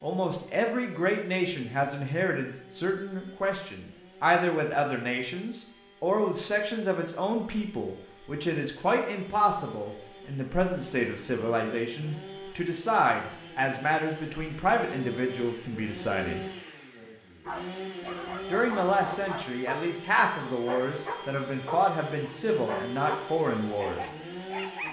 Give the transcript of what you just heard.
Almost every great nation has inherited certain questions, either with other nations or with sections of its own people, which it is quite impossible, in the present state of civilization, to decide, as matters between private individuals can be decided. During the last century, at least half of the wars that have been fought have been civil and not foreign wars.